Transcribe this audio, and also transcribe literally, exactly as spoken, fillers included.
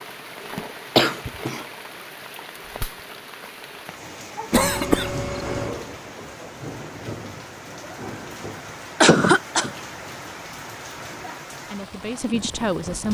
And at the base of each toe is a symbol.